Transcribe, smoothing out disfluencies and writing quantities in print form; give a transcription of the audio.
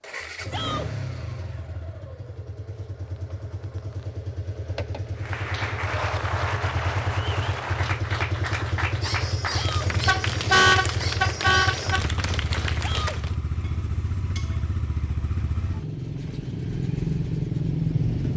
(no speech)